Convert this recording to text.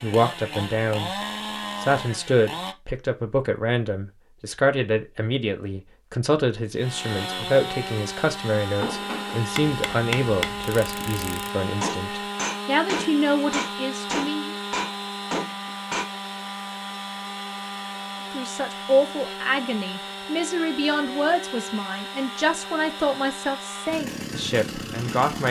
He walked up and down, sat and stood, picked up a book at random, discarded it immediately, consulted his instruments without taking his customary notes, and seemed unable to rest easy for an instant. Now that you know what it is to me, through such awful agony, misery beyond words was mine, and just when I thought myself safe. The ship, and Gothmeister